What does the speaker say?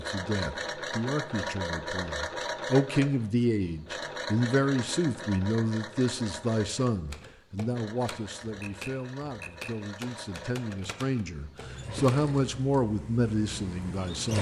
to death, the architect replied, O king of the age, in very sooth we know that this is thy son, and thou wottest that we fail not of diligence in tending a stranger, so how much more with medicining thy son?